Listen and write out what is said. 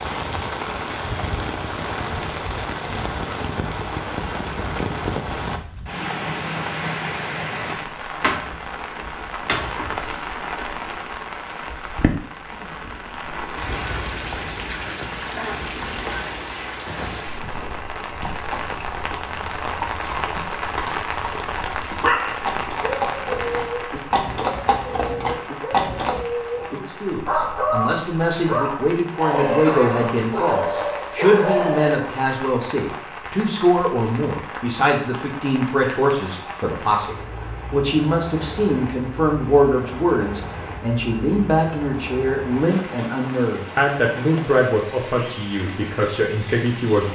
Unless the message which waited for him at Waco had been false, should we, the men of Caswell, see 20 or more, besides the 15 fresh horses for the posse? What she must have seen confirmed Wardrop's words, and she leaned back in her chair, limp and unnerved. That new bribe was offered to you because your integrity was